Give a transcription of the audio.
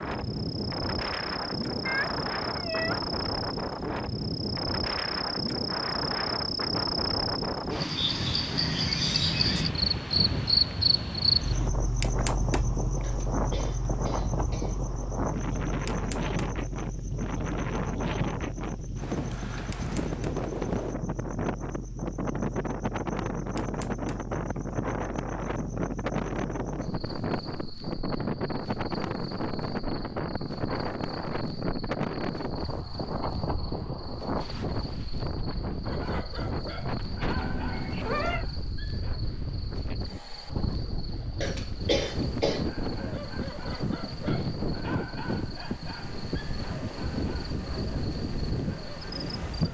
(no speech)